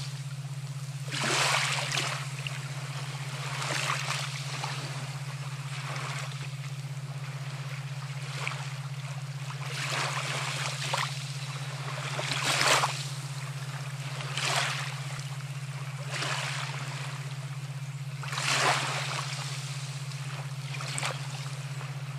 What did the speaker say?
(no speech)